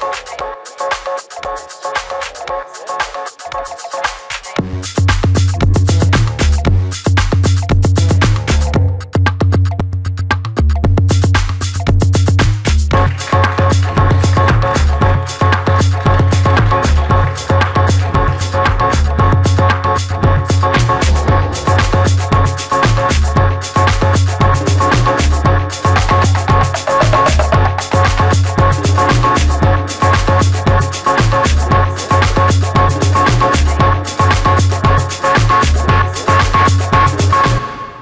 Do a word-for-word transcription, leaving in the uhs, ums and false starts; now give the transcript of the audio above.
(no speech)